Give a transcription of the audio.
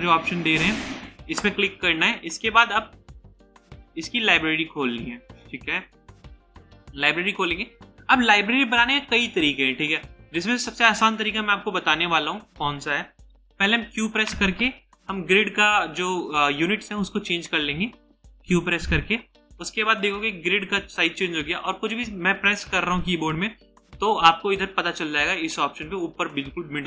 जो ऑप्शन दे रहे हैं इस पर क्लिक करना है। इसके बाद आप इसकी लाइब्रेरी खोलनी है, ठीक है। लाइब्रेरी खोलेंगे। अब लाइब्रेरी बनाने के कई तरीके हैं, ठीक है, जिसमें सबसे आसान तरीका मैं आपको बताने वाला हूँ कौन सा है। पहले हम क्यू प्रेस करके हम ग्रिड का जो यूनिट्स हैं उसको चेंज कर लेंगे, क्यू प्रेस करके। उसके बाद देखोगे ग्रिड का साइज चेंज हो गया, और कुछ भी मैं प्रेस कर रहा हूँ कीबोर्ड में तो आपको इधर पता चल जाएगा इस ऑप्शन पे ऊपर बिल्कुल मिडल